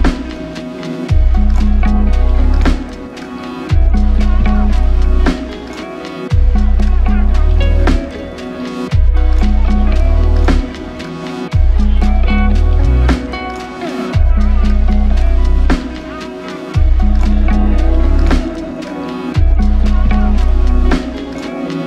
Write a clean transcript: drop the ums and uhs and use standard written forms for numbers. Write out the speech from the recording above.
(no speech)